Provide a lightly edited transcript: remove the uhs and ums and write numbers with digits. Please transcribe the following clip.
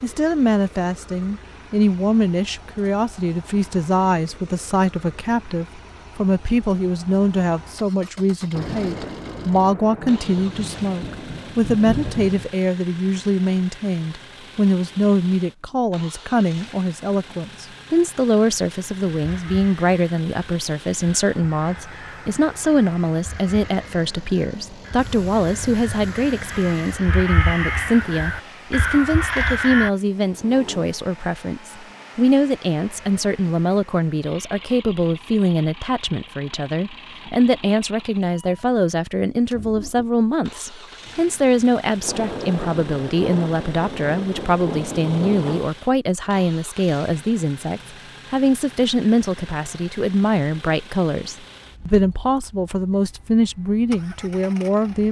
Instead of manifesting any womanish curiosity to feast his eyes with the sight of a captive from a people he was known to have so much reason to hate, Magua continued to smoke, with the meditative air that he usually maintained when there was no immediate call on his cunning or his eloquence. Since the lower surface of the wings being brighter than the upper surface in certain moths is not so anomalous as it at first appears, Dr. Wallace, who has had great experience in breeding Bombyx cynthia, is convinced that the females evince no choice or preference. We know that ants and certain lamellicorn beetles are capable of feeling an attachment for each other, and that ants recognize their fellows after an interval of several months. Hence there is no abstract improbability in the Lepidoptera, which probably stand nearly or quite as high in the scale as these insects, having sufficient mental capacity to admire bright colors. It would have been impossible for the most finished breeding to wear more of the